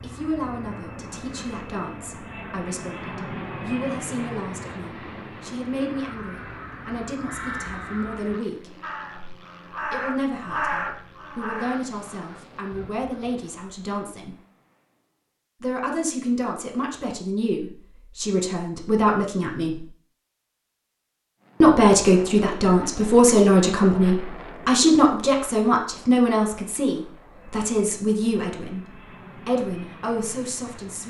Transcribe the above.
If you allow another to teach you that dance, I responded, you will have seen the last of me. She had made me angry, and I did not speak to her for more than a week. It will never hurt her. We will learn it ourselves, and will wear the ladies out to dancing. There are others who can dance it much better than you, she returned, without looking at me. I could not bear to go through that dance before so large a company. I should not object so much if no one else could see. That is, with you, Edwin. Edwin, oh, so soft and sweet.